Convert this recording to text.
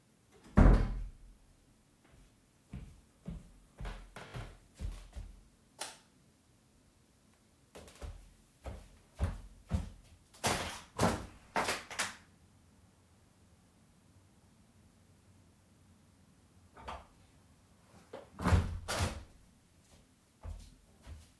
(no speech)